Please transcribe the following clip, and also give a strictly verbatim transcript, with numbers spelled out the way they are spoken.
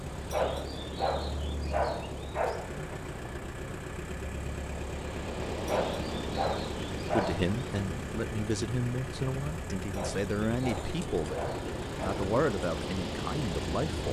Good to him, and let me visit him once in a while. I think he can say there are any people there. Not a word about any kind of life form.